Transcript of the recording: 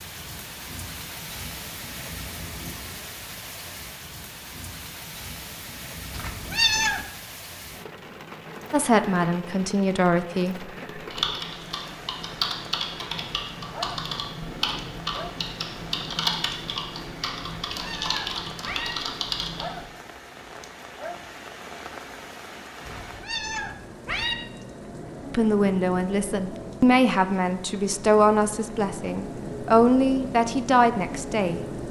Well said, madam, continued Dorothy. Open the window and listen. He may have meant to bestow on us his blessing, only that he died next day.